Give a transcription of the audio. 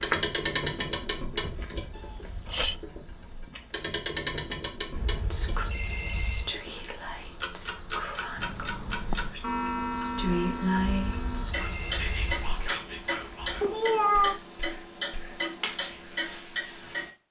Street lights.